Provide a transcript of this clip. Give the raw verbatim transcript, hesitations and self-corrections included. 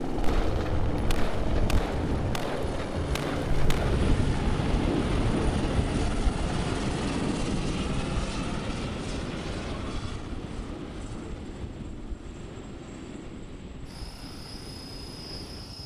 (no speech)